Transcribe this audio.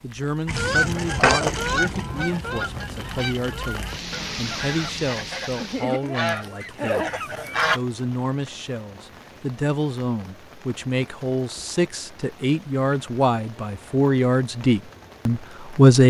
The Germans suddenly brought terrific reinforcements of heavy artillery, and heavy shells fell all around like hail. Those enormous shells, the Devil's Own, which make holes 6 to 8 yards wide by 4 yards deep, was a